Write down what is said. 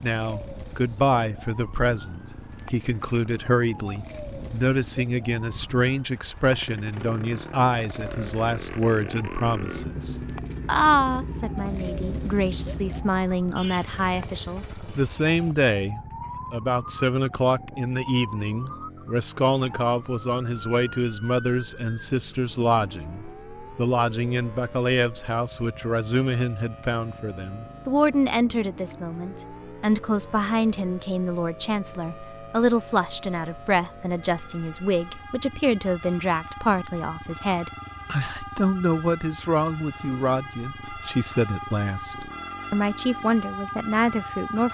Now, good-bye for the present," he concluded hurriedly, noticing again a strange expression in Donia's eyes at his last words and promises. "Ah," said my lady, graciously smiling on that high official. The same day, about 7 o'clock in the evening, Raskolnikov was on his way to his mother's and sister's lodging, the lodging in Bakaleyev's house which Razumihin had found for them. The warden entered at this moment, and close behind him came the Lord Chancellor, a little flushed and out of breath, and adjusting his wig, which appeared to have been dragged partly off his head. "I don't know what is wrong with you, Rodya," she said at last. My chief wonder was that neither fruit nor